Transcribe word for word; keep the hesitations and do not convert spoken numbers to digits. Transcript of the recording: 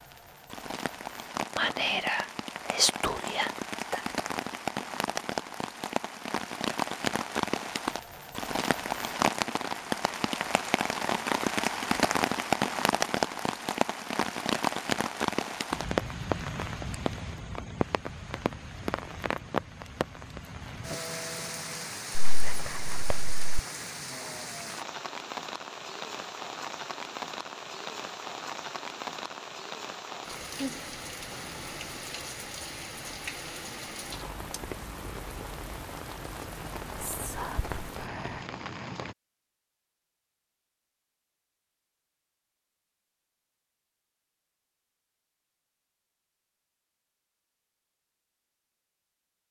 manera estudiante.